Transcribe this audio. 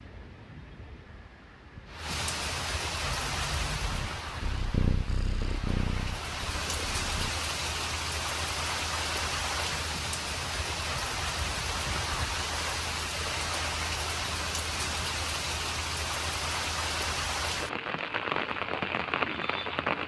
(no speech)